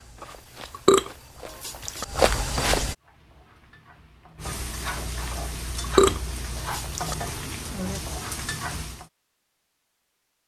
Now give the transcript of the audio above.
(no speech)